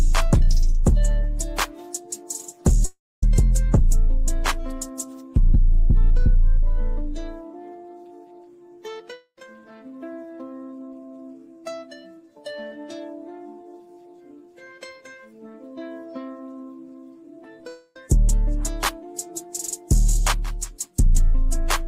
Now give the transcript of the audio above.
(no speech)